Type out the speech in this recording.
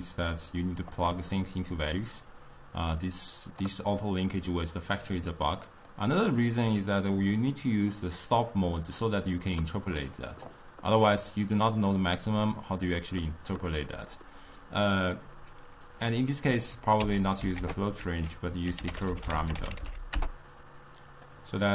that you need to plug things into values. This auto linkage with the factory is a bug. Another reason is that you need to use the stop mode so that you can interpolate that. Otherwise, you do not know the maximum. How do you actually interpolate that? And in this case, probably not use the float range, but use the curve parameter. So that